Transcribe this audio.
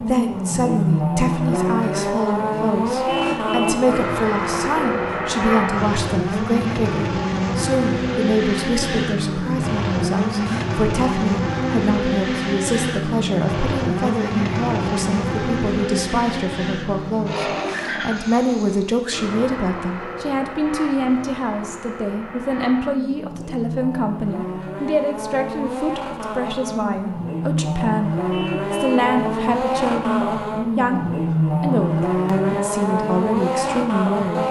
Then, suddenly, Daphne's eyes followed her clothes, and to make up for lost time, she began to wash them with great vigor. Soon, the neighbors whispered their surprise among themselves, for Daphne had not been able to resist the pleasure of putting a feather in her hair for some of the people who despised her for her poor clothes, and many were the jokes she made about them. She had been to the empty house that day with an employee of the telephone company, and they had extracted a foot of the precious wire. Oh, Japan, it's the land of happy children, young and old. It seemed already extremely weary.